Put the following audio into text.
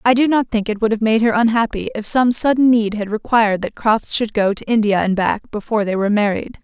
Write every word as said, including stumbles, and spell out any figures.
I do not think it would have made her unhappy if some sudden need had required that Crofts should go to India and back before they were married.